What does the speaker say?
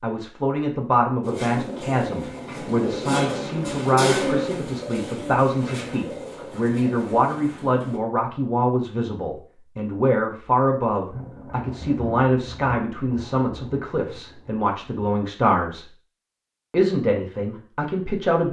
I was floating at the bottom of a vast chasm, where the sides seemed to rise precipitously for thousands of feet, where neither watery flood nor rocky wall was visible, and where, far above, I could see the line of sky between the summits of the cliffs and watch the glowing stars. "Isn't anything. I can pitch out a